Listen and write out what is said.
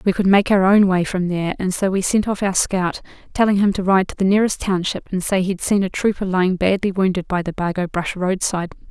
we could make our own way from there, and so we sent off our scout, telling him to ride to the nearest township and say he'd seen a trooper lying badly wounded by the Bargo Brush roadside.